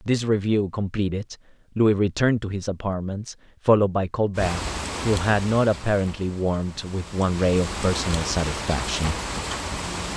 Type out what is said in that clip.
This review completed, Louis returned to his apartments, followed by Colbert, who had not apparently warmed with one ray of personal satisfaction.